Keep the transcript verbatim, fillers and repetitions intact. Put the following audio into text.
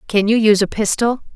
Can you use a pistol?